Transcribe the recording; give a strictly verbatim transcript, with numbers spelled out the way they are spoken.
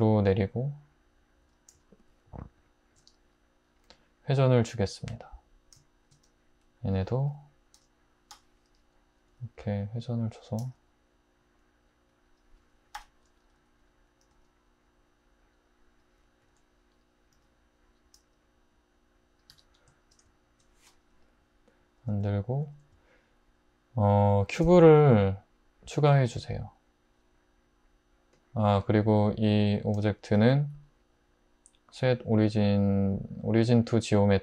쭉 내리고 회전을 주겠습니다. 얘네도 이렇게 회전을 줘서 만들고 어, 큐브를 추가해 주세요. 아, 그리고 이 오브젝트는 set origin origin to geometry